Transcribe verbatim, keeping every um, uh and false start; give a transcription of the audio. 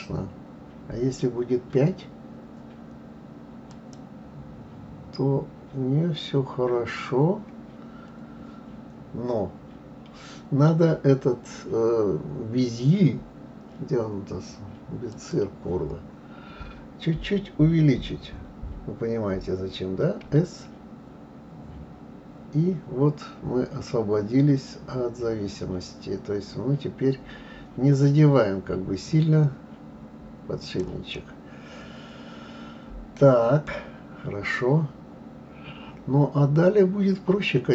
А если будет пять, то не все хорошо, но надо этот э, безьи, где он das, бицир курва, чуть-чуть увеличить. Вы понимаете, зачем, да? S. И вот мы освободились от зависимости. То есть мы теперь не задеваем как бы сильно подшипничек. Так, хорошо. Ну а далее будет проще, конечно.